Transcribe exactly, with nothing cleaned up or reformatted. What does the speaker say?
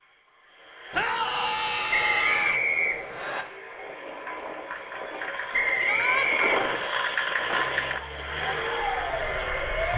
(no speech)